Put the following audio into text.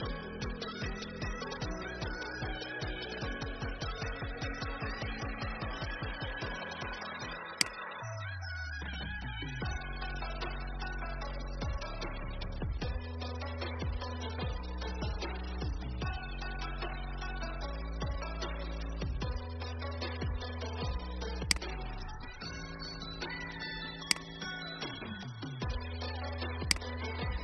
(no speech)